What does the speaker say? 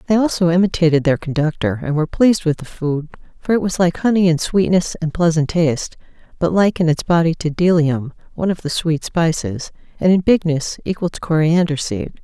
They also imitated their conductor and were pleased with the food, for it was like honey in sweetness and pleasant taste, but like in its body to bdellium, one of the sweet spices, and in bigness equal to coriander seed.